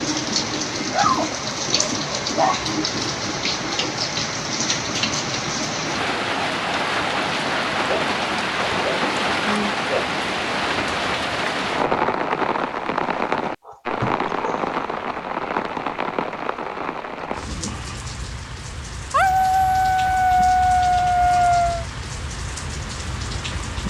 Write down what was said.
(no speech)